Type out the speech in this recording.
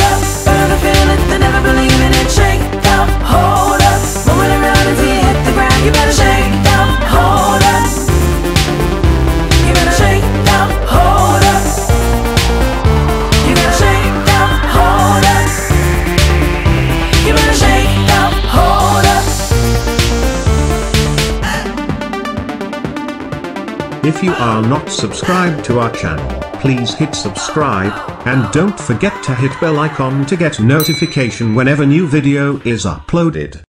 Feel the feeling, they never believe in it. Shake up, hold up, moving around until you hit the ground. You better shake up, hold up. You better shake up, hold up. You gotta shake up, hold up. You better shake up, hold up. If you are not subscribed to our channel, please hit subscribe, and don't forget to hit bell icon to get notification whenever new video is uploaded.